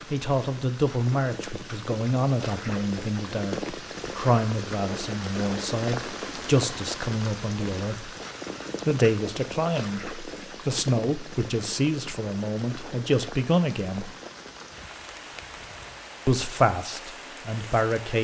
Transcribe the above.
He thought of the double march which was going on at that moment in the dark, crime advancing on one side, justice coming up on the other. The day was declining. The snow, which had ceased for a moment, had just begun again. It was fast, and barricades